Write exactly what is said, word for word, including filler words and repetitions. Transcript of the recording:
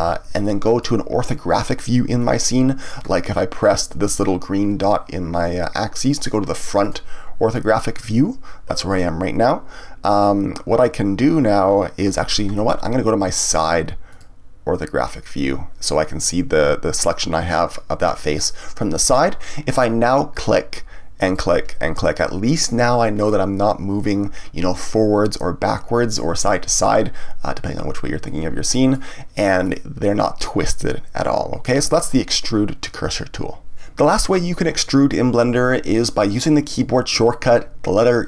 uh, and then go to an orthographic view in my scene. Like if I pressed this little green dot in my uh, axes to go to the front orthographic view, that's where I am right now. Um, what I can do now is actually, you know what, I'm going to go to my side orthographic view so I can see the, the selection I have of that face from the side. If I now click and click and click, at least now I know that I'm not moving, you know, forwards or backwards or side to side, uh, depending on which way you're thinking of your scene, and they're not twisted at all. Okay, so that's the extrude to cursor tool. The last way you can extrude in Blender is by using the keyboard shortcut, the letter